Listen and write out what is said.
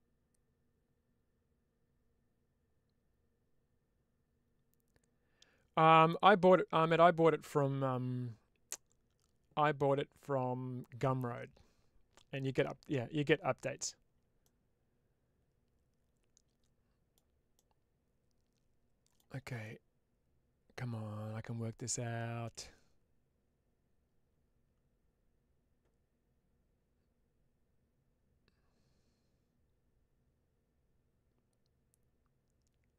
I bought it, Ahmed. I bought it from Gumroad, and you get you get updates. Okay, come on, I can work this out.